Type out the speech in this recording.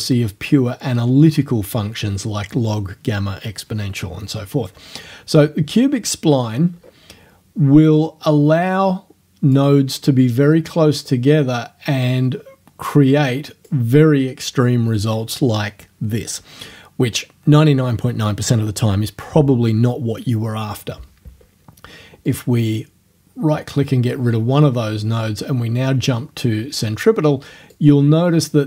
of pure analytical functions like log, gamma, exponential, and so forth. So the cubic spline will allow nodes to be very close together and create very extreme results like this, which 99.9% of the time is probably not what you were after. If we right-click and get rid of one of those nodes and we now jump to centripetal, you'll notice that